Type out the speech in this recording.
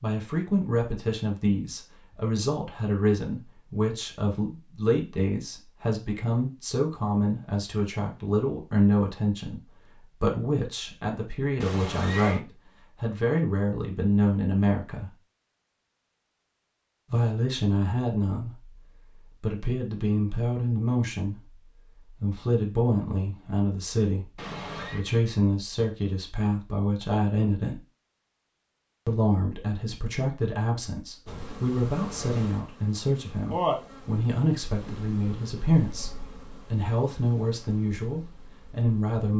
By a frequent repetition of these, a result had arisen, which, of late days, has become so common as to attract little or no attention, but which, at the period of which I write, had very rarely been known in America. Violation I had none, but appeared to be impelled into motion, and flitted buoyantly out of the city, retracing the circuitous path by which I had entered it. Alarmed at his protracted absence, we were about setting out in search of him, when he unexpectedly made his appearance, in health no worse than usual, and in rather